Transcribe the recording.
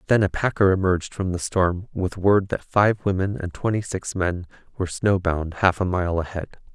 Then a packer emerged from the storm with word that 5 women and 26 men were snowbound half a mile ahead.